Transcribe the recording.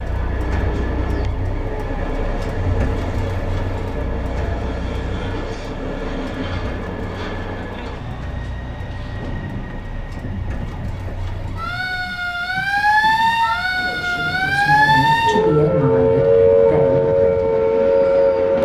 To be admired.